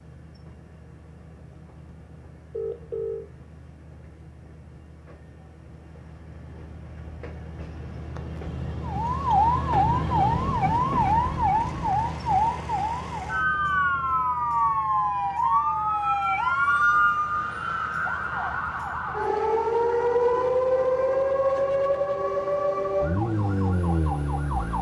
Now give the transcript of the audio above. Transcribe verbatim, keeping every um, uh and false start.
(no speech)